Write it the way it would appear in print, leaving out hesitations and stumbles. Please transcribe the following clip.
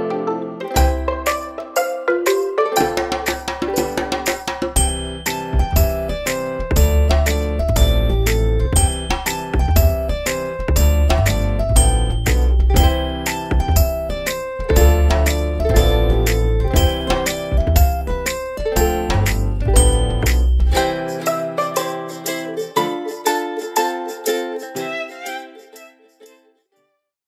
(no speech)